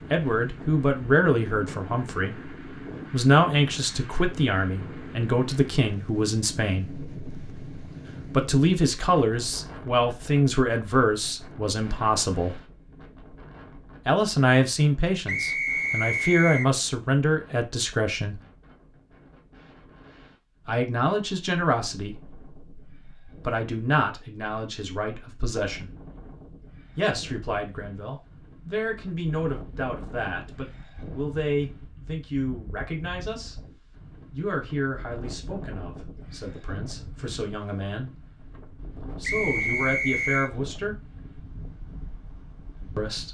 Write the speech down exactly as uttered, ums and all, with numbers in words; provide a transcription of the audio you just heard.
Edward, who but rarely heard from Humphrey, was now anxious to quit the army and go to the king who was in Spain. But to leave his colors while things were adverse was impossible. Alice and I have seen patience, and I fear I must surrender at discretion. I acknowledge his generosity, but I do not acknowledge his right of possession. Yes, replied Granville, there can be no doubt of that, but will they think you recognize us? You are here highly spoken of, said the prince, for so young a man. So, you were at the affair of Worcester?